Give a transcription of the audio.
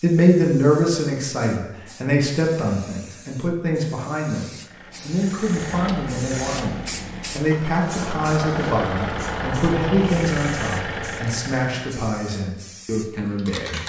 It made them nervous and excited, and they stepped on things and put things behind them, and then couldn't find them when they wanted them. And they packed the pies at the bottom and put heavy things on top and smashed the pies in. Camembert.